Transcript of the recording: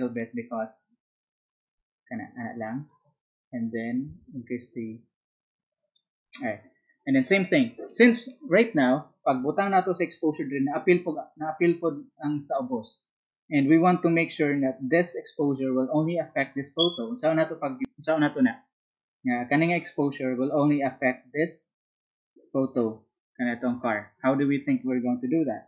little bit because kind of lang, and then increase the alright. And then same thing, since right now pag butang nato sa exposure din na appeal po ang sa ubos, and we want to make sure that this exposure will only affect this photo. Unsaon nato na nga kaning exposure will only affect this photo kanatong car. How do we think we're going to do that?